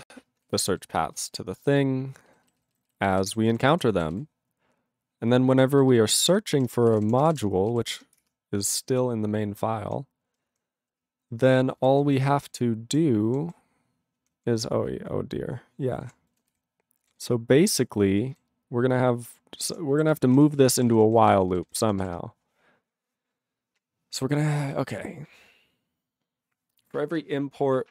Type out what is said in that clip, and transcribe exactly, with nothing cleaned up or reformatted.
the search paths to the thing as we encounter them. And then whenever we are searching for a module, which is still in the main file, then all we have to do is, oh, oh dear, yeah. So basically, we're gonna have we're gonna have to move this into a while loop somehow. So we're gonna, okay. For every import